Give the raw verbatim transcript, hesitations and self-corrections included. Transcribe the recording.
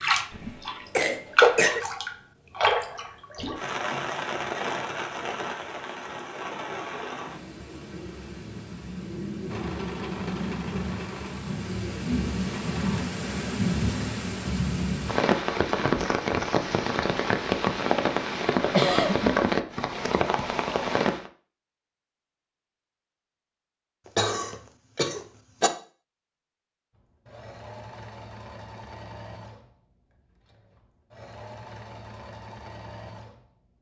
(no speech)